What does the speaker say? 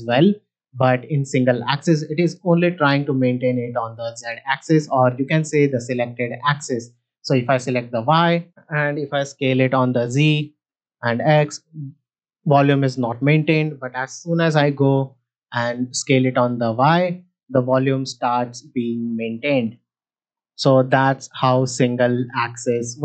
well, but in single axis it is only trying to maintain it on the Z axis, or you can say the selected axis. So if I select the Y and if I scale it on the Z and X, volume is not maintained, but as soon as I go and scale it on the Y, the volume starts being maintained. So that's how single axis